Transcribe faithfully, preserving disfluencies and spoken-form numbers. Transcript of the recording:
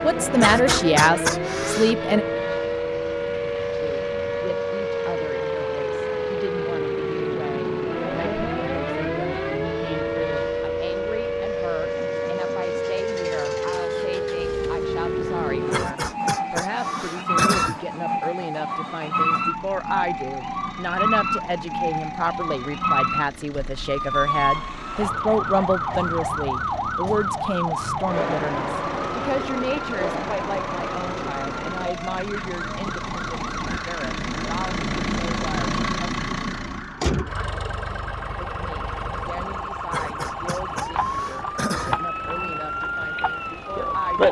What's the matter, she asked. Sleep and... with each other in her voice. He didn't want to lead the way. Like he came through. I'm angry and hurt, and if I stay here, I'll say things I shall be sorry for. Perhaps pretty soon he'll be getting up early enough to find things before I do. Not enough to educate him properly, replied Patsy with a shake of her head. His throat rumbled thunderously. The words came with stormy bitterness. Because your nature is quite like my own, child, and I admire your independence and spirit. God is so large. With me, standing beside the old secret, getting up early enough to find things before I do.